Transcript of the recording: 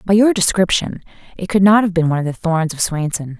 By your description, it could not have been one of the thorns of Swainson.